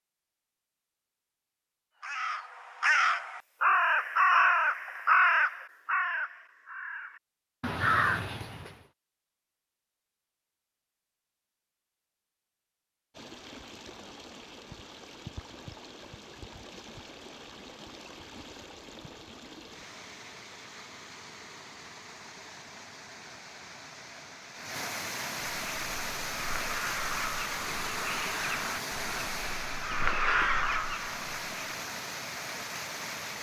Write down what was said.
(no speech)